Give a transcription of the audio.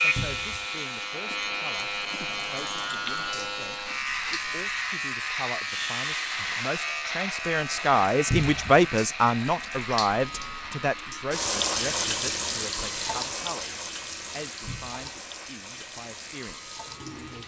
And so this being the first colour closest again to a blank, it ought to be the colour of the finest and most transparent skies in which vapours are not arrived to that grossness requisite to reflect other colours, as defined is by experience.